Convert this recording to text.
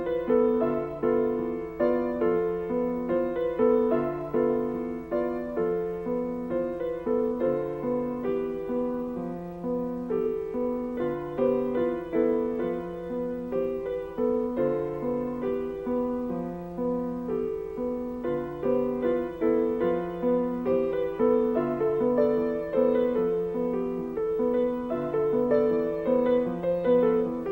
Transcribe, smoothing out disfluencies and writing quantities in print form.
(no speech)